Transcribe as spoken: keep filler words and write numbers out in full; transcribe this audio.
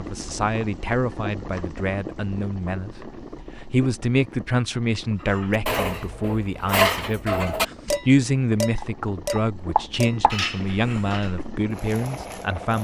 of a society terrified by the dread unknown menace. He was to make the transformation directly before the eyes of everyone, using the mythical drug which changed him from a young man of good appearance and family